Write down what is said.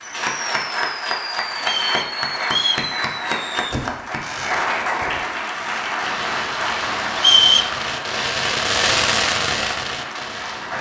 (no speech)